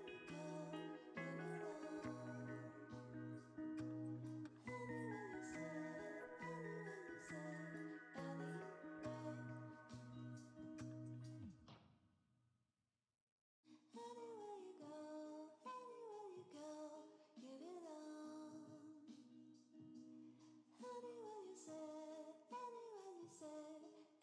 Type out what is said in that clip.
(no speech)